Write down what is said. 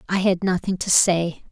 I had nothing to say.